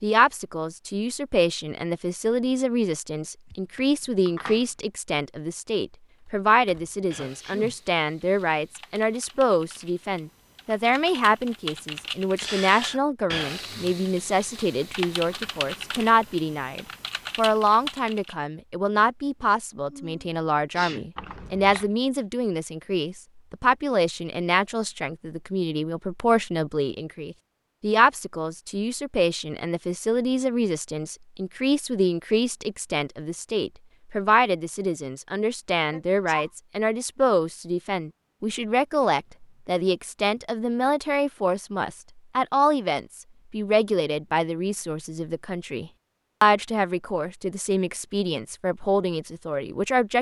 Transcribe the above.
The obstacles to usurpation and the facilities of resistance increase with the increased extent of the state, provided the citizens understand their rights and are disposed to defend. That there may happen cases in which the national government may be necessitated to resort to force cannot be denied. For a long time to come, it will not be possible to maintain a large army, and as the means of doing this increase, the population and natural strength of the community will proportionably increase. The obstacles to usurpation and the facilities of resistance increase with the increased extent of the state, provided the citizens understand their rights and are disposed to defend. We should recollect that the extent of the military force must, at all events, be regulated by the resources of the country, obliged to have recourse to the same expedients for upholding its authority, which are objective